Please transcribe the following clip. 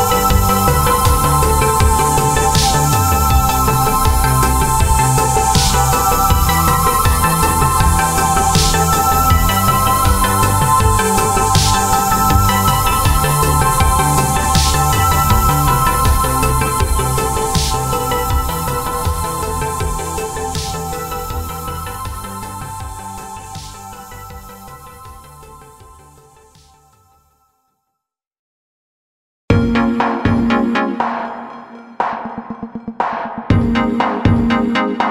(no speech)